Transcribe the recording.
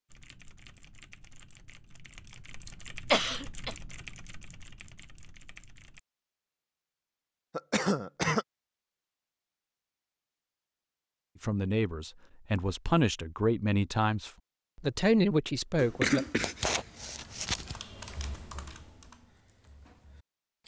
from the neighbors and was punished a great many times. The tone in which he spoke was